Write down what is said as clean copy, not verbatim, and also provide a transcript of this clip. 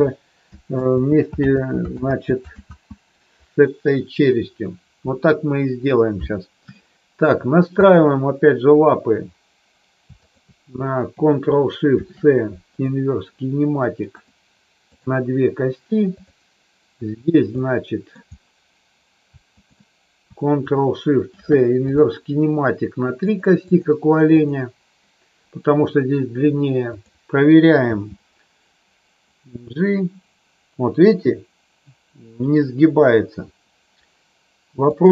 вместе, значит, с этой челюстью. Вот так мы и сделаем сейчас. Так, настраиваем опять же лапы на Ctrl-Shift-C Inverse Kinematic на 2 кости. Здесь, значит, Ctrl-Shift-C Inverse Kinematic на 3 кости, как у оленя, потому что здесь длиннее. Проверяем G. Вот видите, не сгибается. Вопрос.